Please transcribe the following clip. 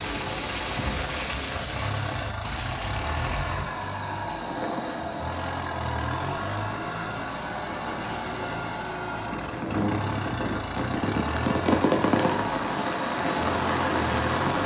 (no speech)